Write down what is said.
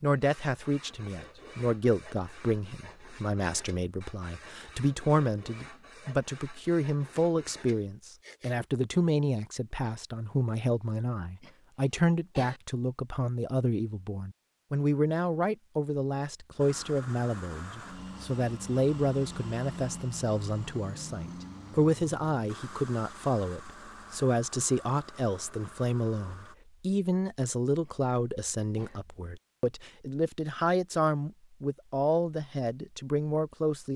"Nor death hath reached him yet, nor guilt doth bring him," my master made reply, "to be tormented, but to procure him full experience." And after the two maniacs had passed on whom I held mine eye, I turned it back to look upon the other evil-born. When we were now right over the last cloister of Malebolge, so that its lay brothers could manifest themselves unto our sight, for with his eye he could not follow it, so as to see aught else than flame alone, even as a little cloud ascending upward. But it lifted high its arm with all the head to bring more closely